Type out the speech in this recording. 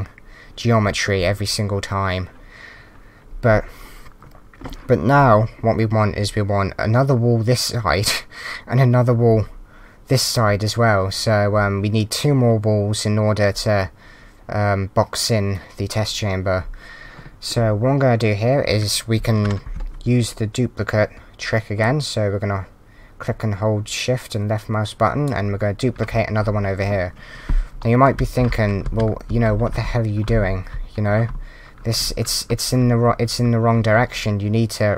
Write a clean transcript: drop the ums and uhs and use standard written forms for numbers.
geometry every single time. But now what we want is we want another wall this side and another wall this side as well. So we need 2 more walls in order to box in the test chamber. So what I'm going to do here is we can use the duplicate trick again. So we're going to click and hold shift and left mouse button, and we're going to duplicate another one over here. Now you might be thinking, well, you know, what the hell are you doing? You know, it's in the wrong direction. You need to